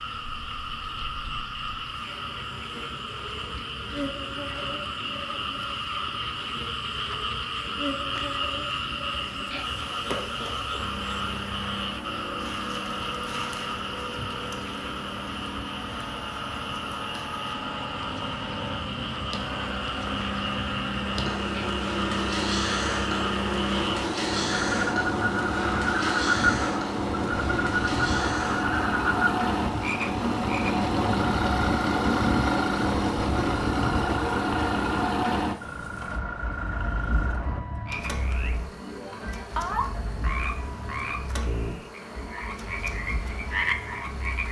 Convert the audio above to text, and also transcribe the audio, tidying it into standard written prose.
(no speech)